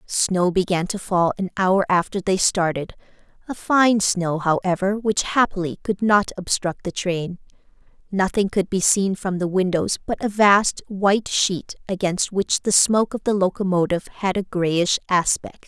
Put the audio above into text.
Snow began to fall an hour after they started. A fine snow, however, which happily could not obstruct the train. Nothing could be seen from the windows but a vast white sheet against which the smoke of the locomotive had a grayish aspect.